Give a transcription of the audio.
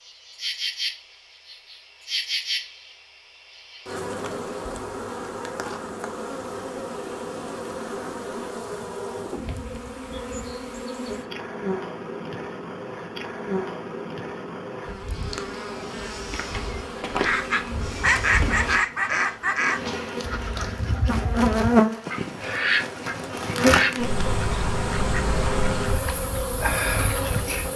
(no speech)